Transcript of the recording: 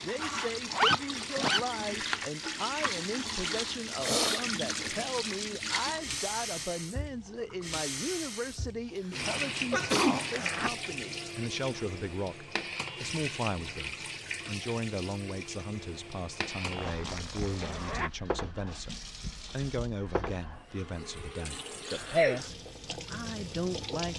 They say figures don't lie, and I am in possession of some that tell me I've got a bonanza in my University Intelligence Service company. In the shelter of a big rock, a small fire was built, and during their long waits the hunters passed the time away by broiling and eating chunks of venison, and going over again the events of the day. The past, I don't like